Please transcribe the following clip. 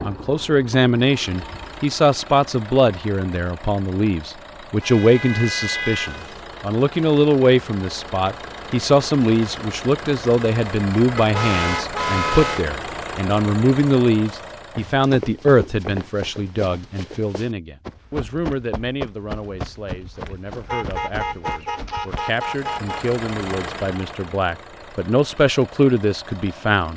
On closer examination, he saw spots of blood here and there upon the leaves, which awakened his suspicion. On looking a little way from this spot, he saw some leaves which looked as though they had been moved by hands and put there, and on removing the leaves, he found that the earth had been freshly dug and filled in again. It was rumored that many of the runaway slaves that were never heard of afterward were captured and killed in the woods by Mr. Black, but no special clue to this could be found.